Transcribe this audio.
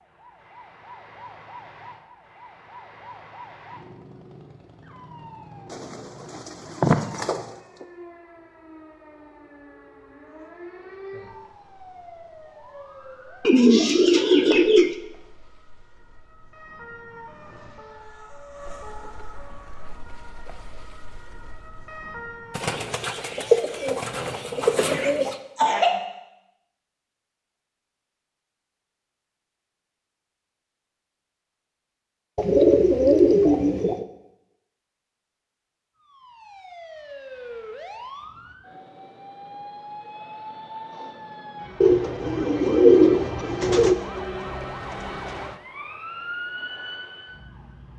(no speech)